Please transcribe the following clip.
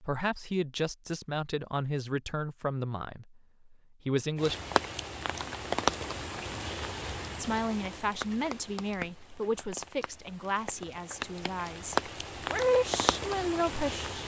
Perhaps he had just dismounted on his return from the mine. He was English, smiling in a fashion meant to be merry, but which was fixed and glassy as to his eyes. "Whoosh, my little push,"